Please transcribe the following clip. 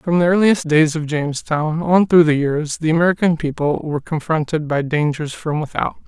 From the earliest days of Jamestown on through the years, the American people were confronted by dangers from without.